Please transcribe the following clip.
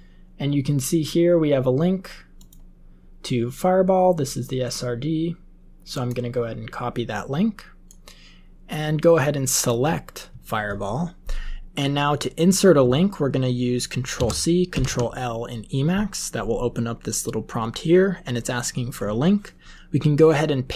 And you can see here we have a link to Fireball. This is the SRD. So I'm going to go ahead and copy that link and go ahead and select Fireball. And now to insert a link, we're going to use Control-C, Control-L in Emacs. That will open up this little prompt here, and it's asking for a link. We can go ahead and